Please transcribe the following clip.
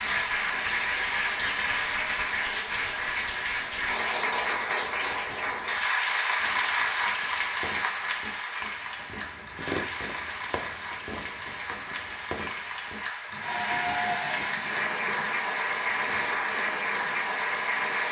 (no speech)